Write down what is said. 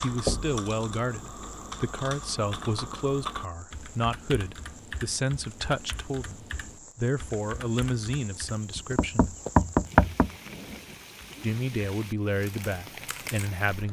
He was still well guarded. The car itself was a closed car, not hooded. The sense of touch told him. Therefore, a limousine of some description. Jimmie Dale would be Larry the Bat, and inhabiting